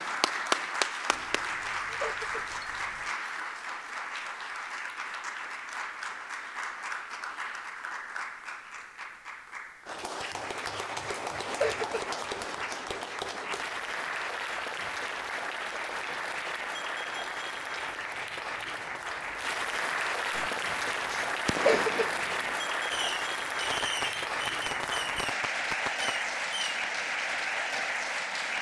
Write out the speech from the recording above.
(no speech)